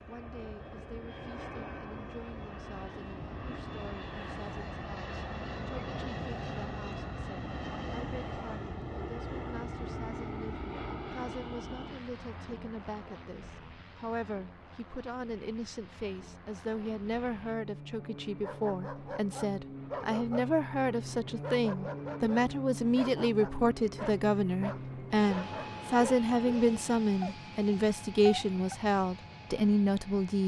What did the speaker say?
One day, as they were feasting and enjoying themselves in an upper story of Sazen's house, Chokichi came to the house and said, "I beg pardon, but does good Master Sazen live here?" Sazen was not a little taken aback at this. However, he put on an innocent face, as though he had never heard of Chokichi before, and said, "I have never heard of such a thing." The matter was immediately reported to the governor, and, Sazen having been summoned, an investigation was held. Any notable deeds